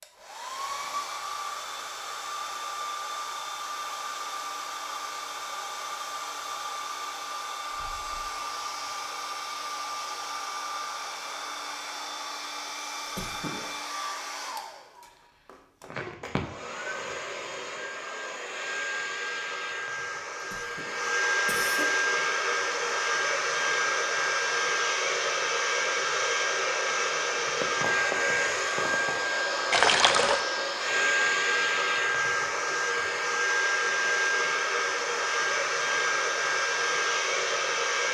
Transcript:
(no speech)